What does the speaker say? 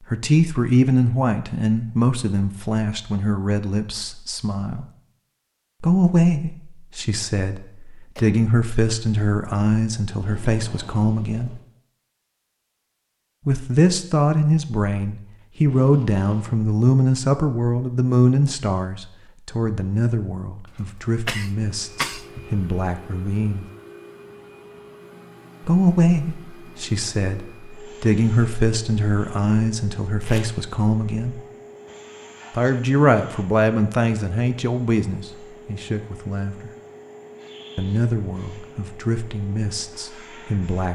Her teeth were even and white, and most of them flashed when her red lips smiled. "Go away," she said, digging her fist into her eyes until her face was calm again. With this thought in his brain, he rode down from the luminous upper world of the moon and stars toward the nether world of drifting mists and black ravine. "Go away," she said, digging her fist into her eyes until her face was calm again. "Served you right for blabbing things that ain't your business," he shook with laughter. The nether world of drifting mists and black